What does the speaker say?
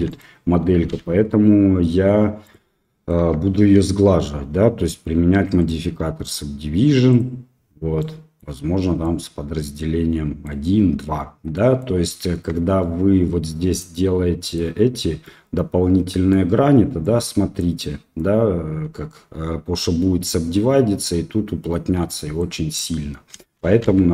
моделька, поэтому я буду ее сглаживать, да, то есть применять модификатор Subdivision, вот, возможно, там с подразделением 1, 2, да, то есть когда вы вот здесь делаете эти дополнительные грани, тогда смотрите, да, как, потому что будет сабдивайдиться и тут уплотняться и очень сильно, поэтому